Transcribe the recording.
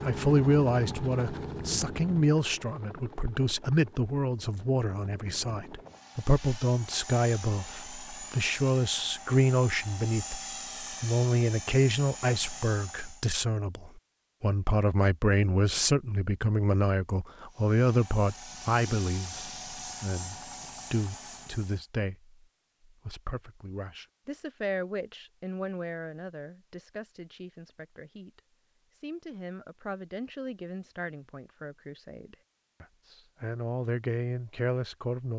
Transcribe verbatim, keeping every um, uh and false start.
I fully realized what a sucking maelstrom it would produce amid the worlds of water on every side. The purple-domed sky above, the shoreless green ocean beneath, and only an occasional iceberg discernible. One part of my brain was certainly becoming maniacal, while the other part, I believe, and do to this day, was perfectly rational. This affair which, in one way or another, disgusted Chief Inspector Heat, seemed to him a providentially given starting point for a crusade. And all their gay and careless court of